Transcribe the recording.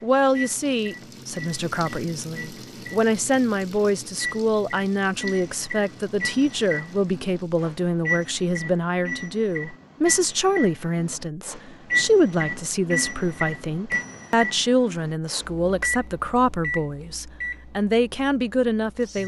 Well, you see, said Mr. Cropper easily, when I send my boys to school, I naturally expect that the teacher will be capable of doing the work she has been hired to do. Mrs. Charlie, for instance. She would like to see this proof, I think. Had children in the school except the Cropper boys, and they can be good enough if they